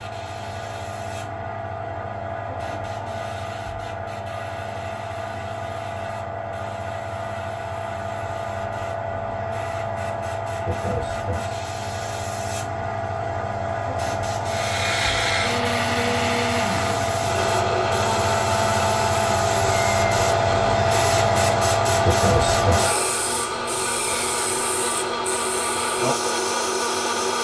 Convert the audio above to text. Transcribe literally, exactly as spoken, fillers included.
(no speech)